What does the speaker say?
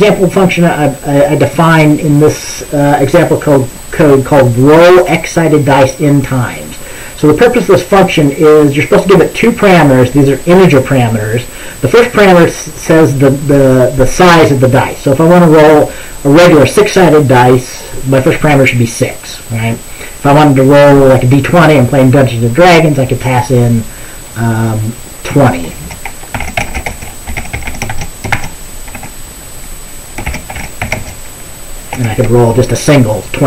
example function I define in this example code called row excited dice n times. So the purpose of this function is you're supposed to give it two parameters. These are integer parameters. The first parameter says the size of the dice. So if I want to roll a regular 6-sided dice, my first parameter should be 6, right? If I wanted to roll like a d20, I'm playing Dungeons and Dragons, I could pass in 20. And I could roll just a single 20.